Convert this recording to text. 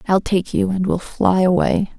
I'll take you and we'll fly away.